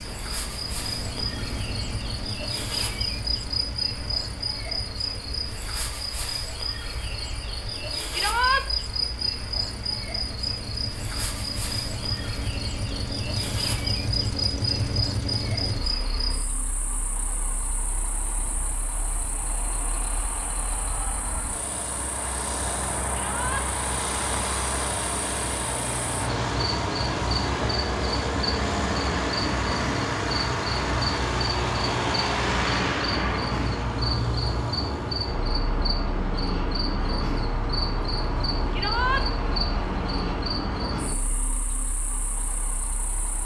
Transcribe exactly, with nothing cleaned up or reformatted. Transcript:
(no speech)